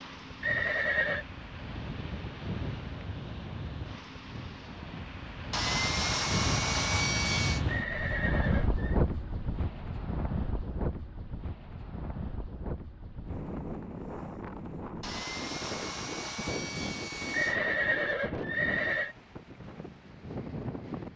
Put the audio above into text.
(no speech)